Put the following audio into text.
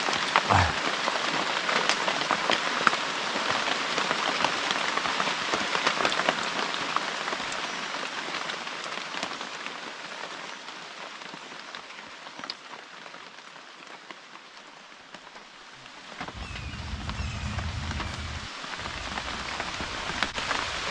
(no speech)